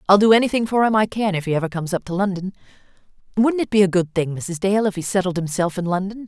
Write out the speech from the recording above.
I'll do anything for him I can if he ever comes up to London. Wouldn't it be a good thing, Mrs. Dale, if he settled himself in London?